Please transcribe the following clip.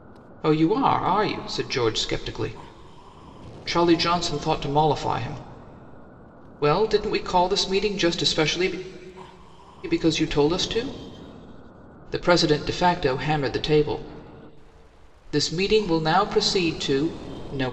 "Oh, you are you?" said George skeptically. Charlie Johnson thought to mollify him. "Well, didn't we call this meeting just especially because you told us to?" The president de facto hammered the table. "This meeting will now proceed to—" "No.